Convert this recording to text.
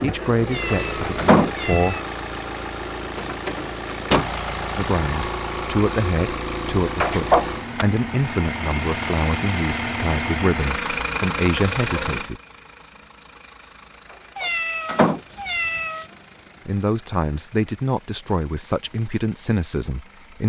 Each grave is decked with at least 4 the ground, 2 at the head, 2 at the foot, and an infinite number of flowers and wreaths tied with ribbons. And Asia hesitated. In those times they did not destroy with such impudent cynicism.